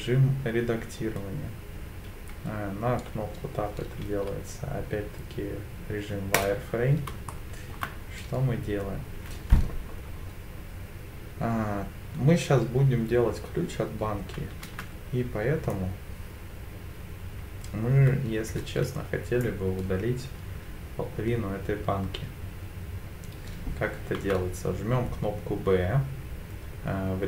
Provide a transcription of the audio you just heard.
Режим редактирования. На кнопку Tab это делается. Опять-таки режим Wireframe. Что мы делаем? Мы сейчас будем делать ключ от банки. И поэтому мы, если честно, хотели бы удалить половину этой банки. Как это делается? Жмем кнопку B.